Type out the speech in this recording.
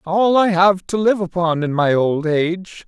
all I have to live upon in my old age.